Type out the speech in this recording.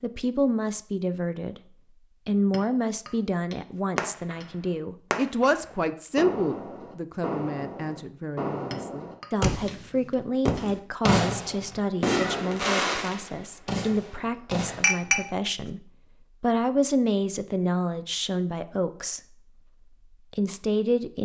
The people must be diverted, and more must be done at once than I can do." "It was quite simple," the clever man answered very earnestly. Himself had frequently had cause to study such mental process in the practice of my profession, but I was amazed at the knowledge shown by Oakes, and stated in